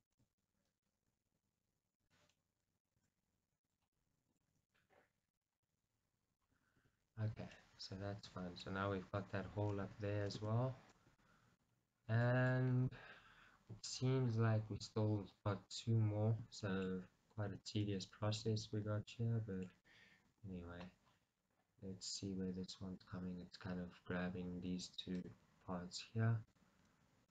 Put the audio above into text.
Okay, so that's fine. So now we've got that hole up there as well, and it seems like we still got 2 more, so quite a tedious process we got here, but anyway, let's see where this one's coming. It's kind of grabbing these 2 parts here,